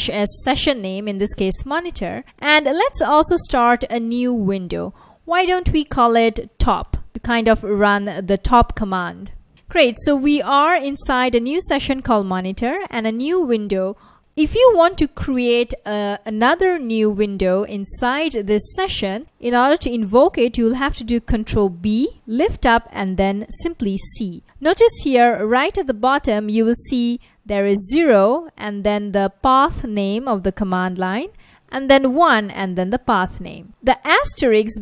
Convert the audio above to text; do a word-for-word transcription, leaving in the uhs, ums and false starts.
as session name, in this case monitor, and let's also start a new window. Why don't we call it top to kind of run the top command. Great, so we are inside a new session called monitor and a new window. If you want to create a, another new window inside this session, in order to invoke it, you'll have to do control B, lift up, and then simply C. Notice here, right at the bottom, you will see there is zero, and then the path name of the command line, and then one, and then the path name. The asterisk